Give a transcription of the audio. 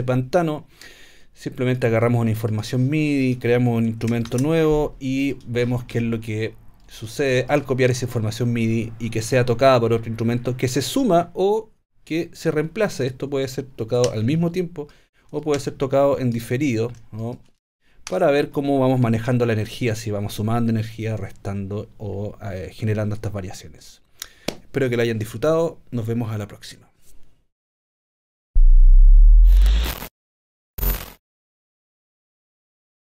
pantano, simplemente agarramos una información MIDI, creamos un instrumento nuevo y vemos qué es lo que sucede al copiar esa información MIDI y que sea tocada por otro instrumento, que se suma o que se reemplace. Esto puede ser tocado al mismo tiempo o puede ser tocado en diferido, ¿no? Para ver cómo vamos manejando la energía, si vamos sumando energía, restando o generando estas variaciones. Espero que la hayan disfrutado. Nos vemos a la próxima.